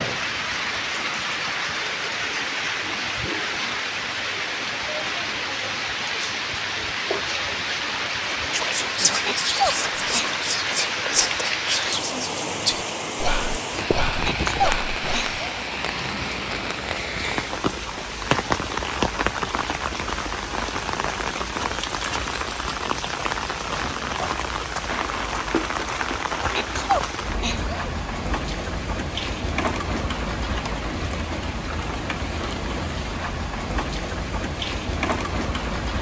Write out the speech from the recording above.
(no speech)